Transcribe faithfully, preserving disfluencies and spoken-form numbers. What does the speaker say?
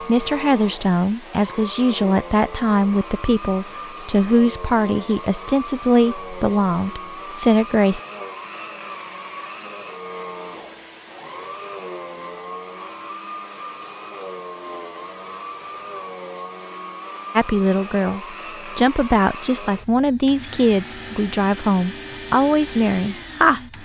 Mister Heatherstone, as was usual at that time with the people to whose party he ostensibly belonged, said a grace. Happy little girl. Jump about just like one of these kids we drive home. Always merry. Ha!